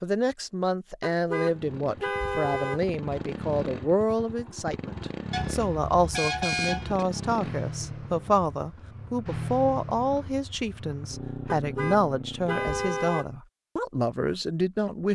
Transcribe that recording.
For the next month, Anne lived in what, for Avonlea, might be called a whirl of excitement. Sola also accompanied Taras, her father, who before all his chieftains had acknowledged her as his daughter. Not lovers, and did not wish